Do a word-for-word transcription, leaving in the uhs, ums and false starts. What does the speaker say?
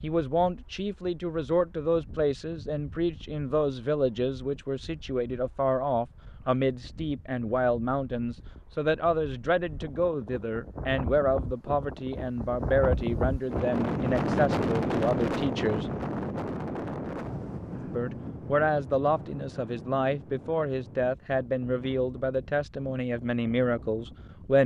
He was wont chiefly to resort to those places, and preach in those villages which were situated afar off, amid steep and wild mountains, so that others dreaded to go thither, and whereof the poverty and barbarity rendered them inaccessible to other teachers. Whereas the loftiness of his life before his death had been revealed by the testimony of many miracles, when